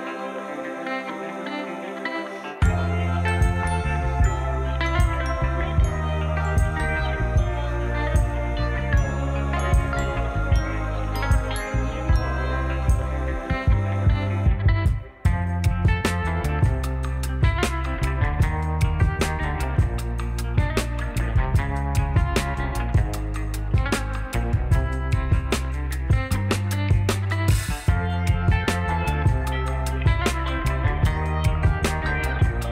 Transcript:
(no speech)